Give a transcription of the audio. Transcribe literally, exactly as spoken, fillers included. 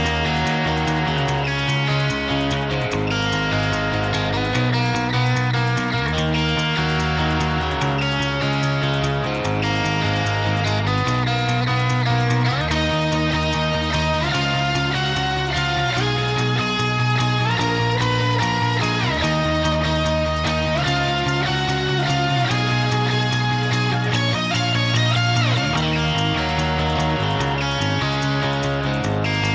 (no speech)